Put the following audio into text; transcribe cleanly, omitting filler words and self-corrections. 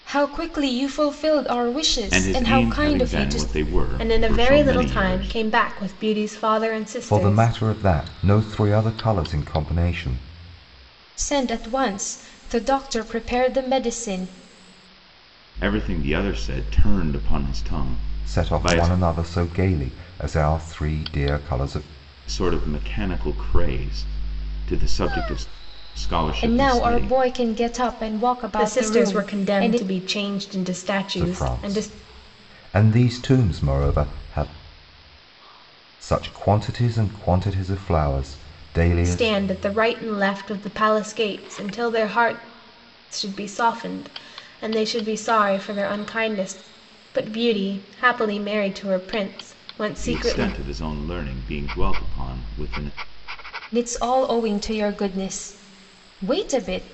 How quickly you fulfilled our wishes, and how kind of you to... And in a very little time came back with Beauty's father and sisters. For the matter of that, no 3 other colors in combination. Sent at once, the doctor prepared the medicine. Everything the other said turned upon his tongue. Set off one another so gaily as our 3 dear colors of... sort of mechanical craze to the subject of scholarship. And now our boy can get up and walk about the sisters were condemned to be changed into statues. And these tombs, moreover, have such quantities and quantities of flowers daily stand at the right and left of the palace gates until their hearts should be softened, and they should be sorry for their unkindness. But Beauty, happily married to her prince, went secretly. The extent of his own learning being dwelt upon within it. It's all owing to your goodness. Wait a bit,